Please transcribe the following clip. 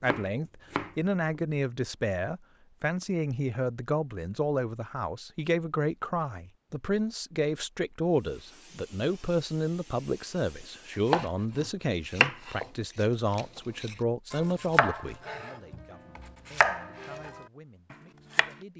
At length, in an agony of despair, fancying he heard the goblins all over the house, he gave a great cry. The prince gave strict orders that no person in the public service should, on this occasion, practice those arts which had brought so much obloquy on the late government, in the guise of women mixed with a hideous